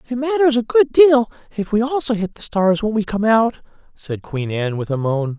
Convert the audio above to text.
"It matters a good deal if we also hit the stars when we come out," said Queen Anne with a moan.